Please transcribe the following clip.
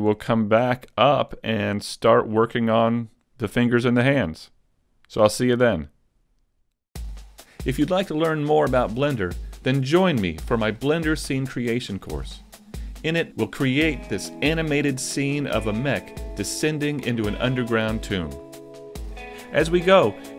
we'll come back up and start working on the fingers and the hands. So I'll see you then. If you'd like to learn more about Blender, then join me for my Blender Scene Creation course. In it, we'll create this animated scene of a mech descending into an underground tomb. As we go,